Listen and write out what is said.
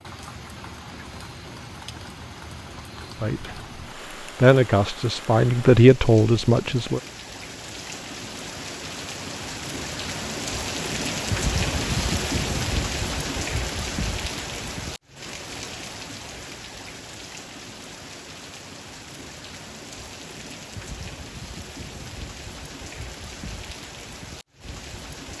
Right. Then Augustus, finding that he had told as much as what